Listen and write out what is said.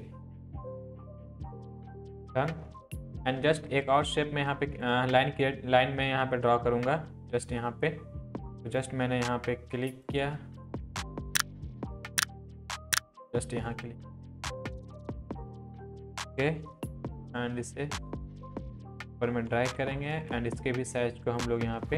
Done. And just एक और shape में यहाँ पे लाइन में यहाँ पे ड्रॉ करूँगा जस्ट यहाँ पे। तो जस्ट मैंने यहाँ पे क्लिक किया, जस्ट यहाँ क्लिक, ओके। एंड इसे ऊपर में ड्रैग करेंगे एंड इसके भी साइज को हम लोग यहाँ पे